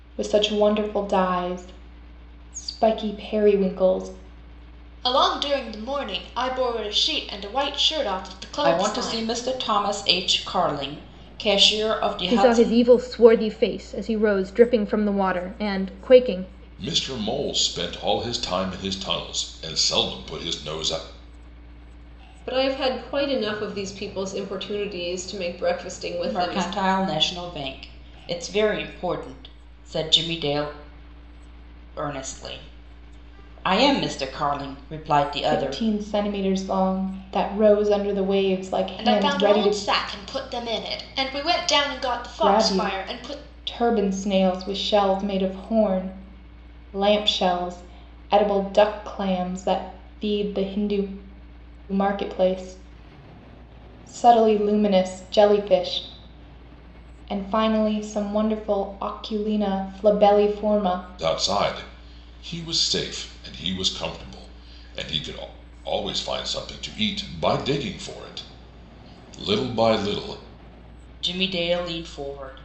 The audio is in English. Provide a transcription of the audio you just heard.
with such wonderful dyes, spiky periwinkles. Along during the morning, I borrowed a sheet and a white shirt off the clothesline. I want to see Mr. Thomas H. Carling, cashier of the Hudson. He saw his evil, swarthy face as he rose, dripping from the water, and, quaking, Mr. Mole spent all his time in his tunnels, and seldom put his nose up. But I have had quite enough of these people's importunities to make breakfasting with them. Mercantile National Bank. It's very important, said Jimmie Dale earnestly. I am Mr. Carling, replied the other. 15 centimeters long, that rose under the waves like hands ready to... And I found an old sack and put them in it, and we went down and got the foxfire and put... Turban snails with shells made of horn, lamp shells, edible duck clams that feed the Hindu marketplace, subtly luminous jellyfish, and finally some wonderful Oculina flabelliforma. Outside, he was safe and he was comfortable, and he could always find something to eat by digging for it. Little by little, Jimmie Dale leaned forward.